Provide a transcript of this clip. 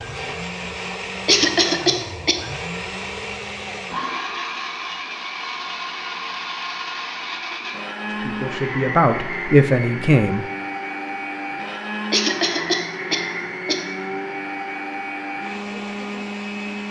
People should be about, if any came.